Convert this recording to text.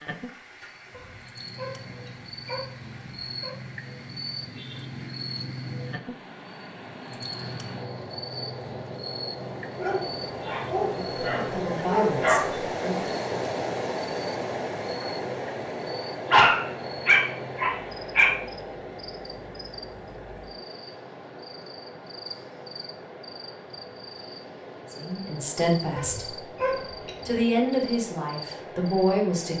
Coronavirus. And steadfast. To the end of his life, the boy was to